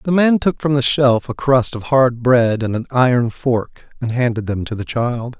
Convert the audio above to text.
The man took from the shelf a crust of hard bread and an iron fork and handed them to the child.